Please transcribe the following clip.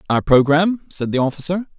"Our program?" said the officer.